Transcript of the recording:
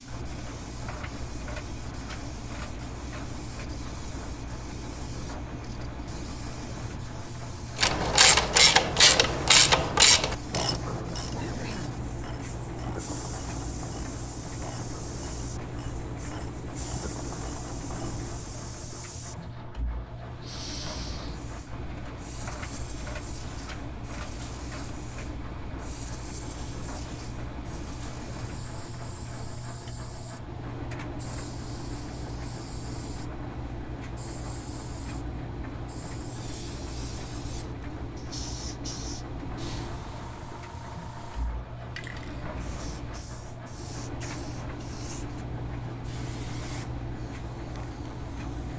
(no speech)